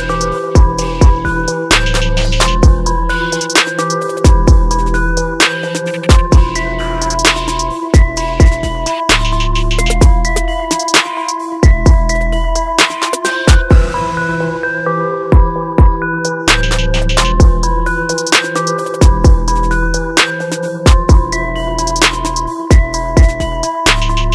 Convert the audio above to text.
(no speech)